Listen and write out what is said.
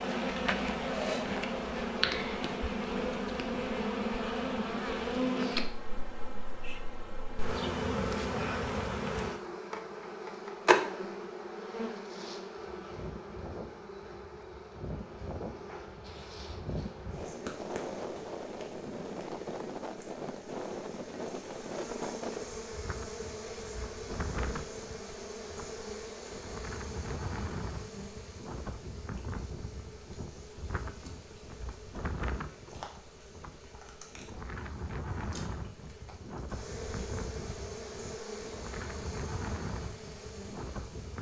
(no speech)